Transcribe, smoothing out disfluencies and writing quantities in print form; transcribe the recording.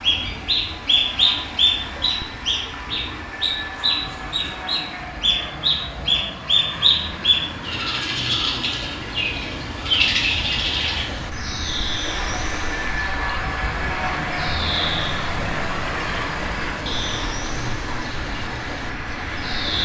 (no speech)